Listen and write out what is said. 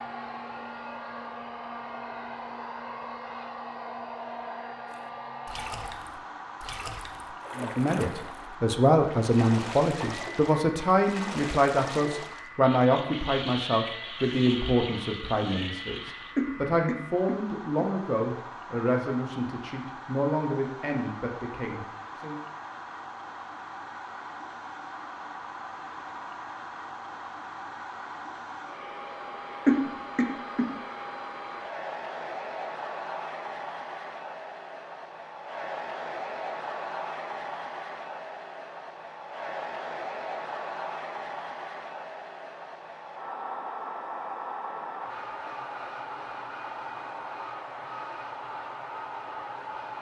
Merit, as well as a man of quality. There was a time, replied Athos, when I occupied myself with the importance of prime ministers, but I had formed long ago a resolution to treat no longer with any but the king.